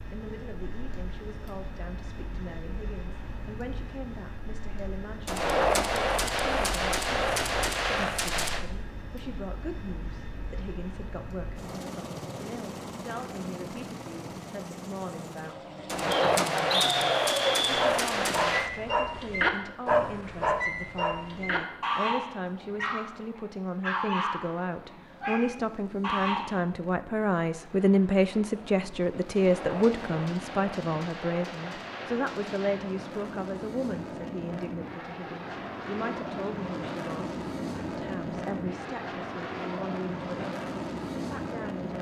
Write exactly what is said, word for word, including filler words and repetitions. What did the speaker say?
In the middle of the evening she was called down to speak to Mary Higgins, and when she came back Mister Hale imagined for she brought good news that Higgins had got work at the hospital ill. Dalton he repeatedly said this morning about straight clear into all the interests of the following day. All this time she was hastily putting on her things to go out, only stopping from time to time to wipe her eyes with an impatient gesture at the tears that would come in spite of all her bravery. So that was the lady you spoke of as a woman, said he indignantly to Higgins. You might have told me who she was. Perhaps every step was from one room to another. She sat down and